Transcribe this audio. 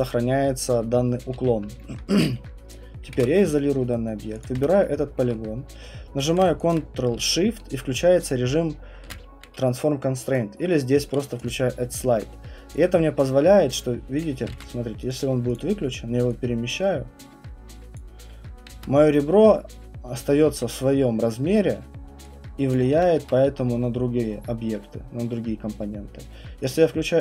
сохраняется данный уклон. Теперь я изолирую данный объект, выбираю этот полигон, нажимаю Ctrl-Shift и включается режим Transform Constraint, или здесь просто включаю Add Slide. И это мне позволяет, что, видите, смотрите, если он будет выключен, я его перемещаю, мое ребро остается в своем размере и влияет поэтому на другие объекты, на другие компоненты. Если я включаю